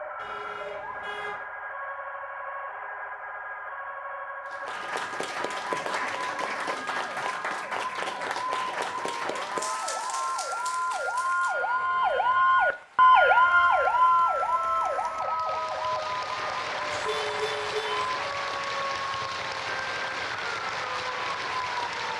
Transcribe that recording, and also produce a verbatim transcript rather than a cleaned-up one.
(no speech)